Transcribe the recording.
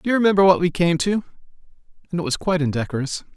You remember what we came to? And it was quite indecorous.